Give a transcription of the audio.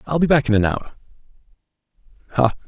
I'll be back in an hour. Ha.